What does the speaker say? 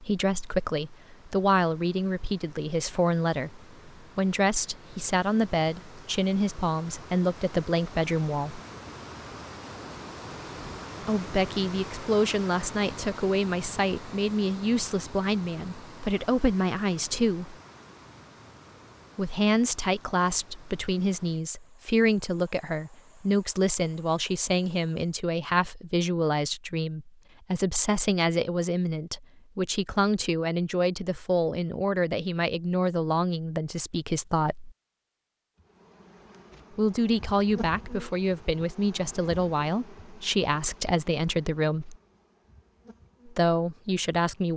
He dressed quickly, the while reading repeatedly his foreign letter. When dressed, he sat on the bed, chin in his palms, and looked at the blank bedroom wall. "Oh, Becky, the explosion last night took away my sight, made me a useless blind man, but it opened my eyes, too." With hands tight clasped between his knees, fearing to look at her, Nooks listened while she sang him into a half-visualized dream, as obsessing as it was imminent, which he clung to and enjoyed to the full in order that he might ignore the longing than to speak his thought. "Will duty call you back before you have been with me just a little while?" she asked as they entered the room. "Though, you should ask me